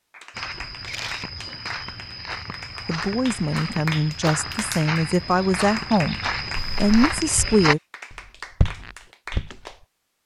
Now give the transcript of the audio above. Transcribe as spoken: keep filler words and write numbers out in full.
The boys' money comes in just the same as if I was at home. And Missus Squeer